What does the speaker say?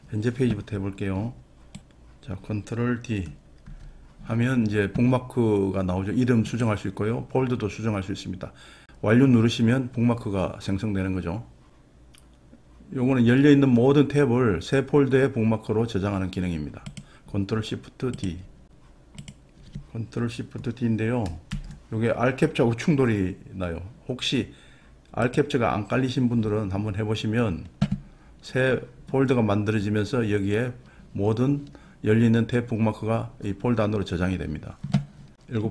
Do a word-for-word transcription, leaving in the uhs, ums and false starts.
현재 페이지부터 해볼게요. 자, 컨트롤 D 하면 이제 북마크가 나오죠. 이름 수정할 수 있고요. 폴더도 수정할 수 있습니다. 완료 누르시면 북마크가 생성되는 거죠. 요거는 열려있는 모든 탭을 새 폴더의 북마크로 저장하는 기능입니다. 컨트롤 시프트 D 컨트롤 시프트 D인데요. 요게 알캡처하고 충돌이 나요. 혹시 알캡처가 안 깔리신 분들은 한번 해보시면 새 폴더가 만들어지면서 여기에 모든 열리는 탭 북마크가 이 폴더 안으로 저장이 됩니다.